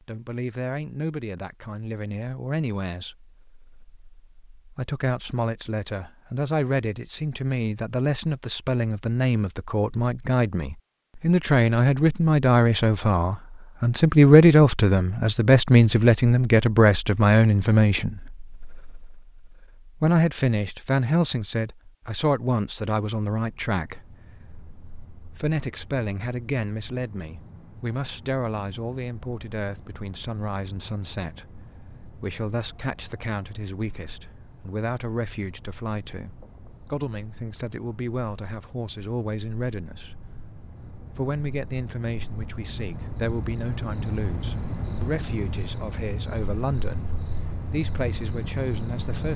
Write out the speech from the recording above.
Don't believe there ain't nobody of that kind living here or anywheres." I took out Smollett's letter, and as I read it seemed to me that the lesson of the spelling of the name of the court might guide me. In the train I had written my diary so far, and simply read it off to them as the best means of letting them get abreast of my own information. When I had finished, Van Helsing said, "I saw at once that I was on the right track. Phonetic spelling had again misled me. We must sterilize all the imported earth between sunrise and sunset. We shall thus catch the Count at his weakest, and without a refuge to fly to. Godalming thinks that it will be well to have horses always in readiness, for when we get the information which we seek, there will be no time to lose. The refuges of his over London, these places were chosen as the first